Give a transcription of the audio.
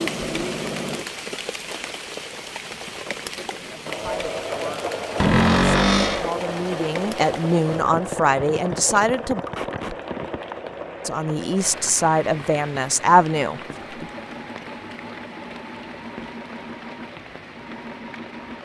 Called a meeting at noon on Friday and decided to on the east side of Van Ness Avenue.